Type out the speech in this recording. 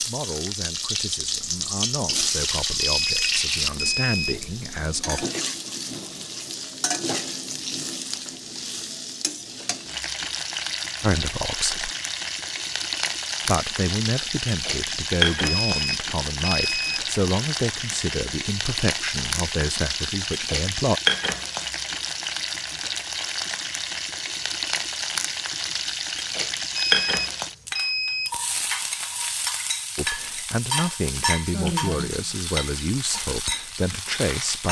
Morals and criticism are not so properly objects of the understanding as of... Firefox. But they will never be tempted to go beyond common life, so long as they consider the imperfection of those faculties which they employ. And nothing can be more curious as well as useful than to trace by